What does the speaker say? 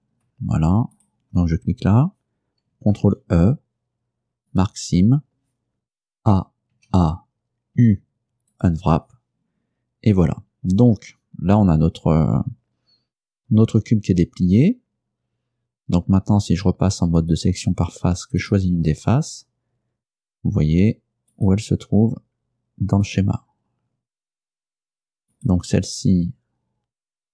Voilà. Donc je clique là. CTRL E. Marque SIM. A-A-U. Unwrap. Et voilà. Donc là on a notre cube qui est déplié. Donc maintenant si je repasse en mode de sélection par face, que je choisis une des faces, vous voyez où elle se trouve dans le schéma. Donc celle-ci,